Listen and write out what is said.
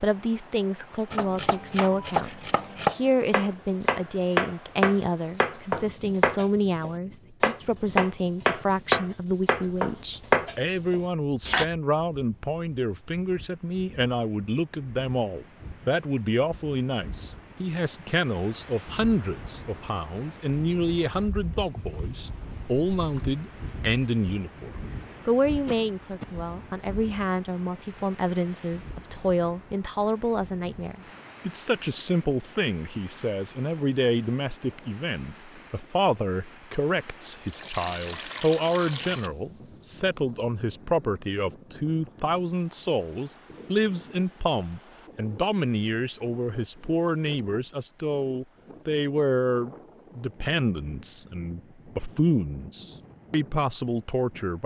but of these things Clerkenwell takes no account. Here it had been a day like any other, consisting of so many hours, each representing a fraction of the weekly wage. Everyone will stand round and point their fingers at me, and I would look at them all. That would be awfully nice. He has kennels of hundreds of hounds and nearly 100 dog boys, all mounted and in uniform. Go where you may in Clerkenwell, on every hand are multiform evidences of toil, intolerable as a nightmare. It's such a simple thing, he says, an everyday domestic event. A father corrects his child. Oh, our general, settled on his property of 2,000 souls, lives in pomp and domineers over his poor neighbors as though they were dependents and buffoons. Possible torture